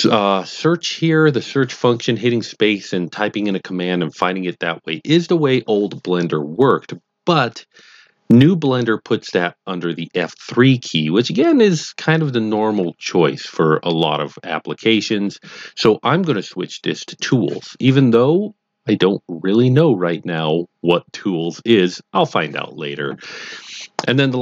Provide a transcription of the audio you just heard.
search here, the search function, hitting space and typing in a command and finding it that way is the way old Blender worked, but new Blender puts that under the F3 key, which again is kind of the normal choice for a lot of applications. So I'm going to switch this to Tools. Even though I don't really know right now what Tools is, I'll find out later. And then the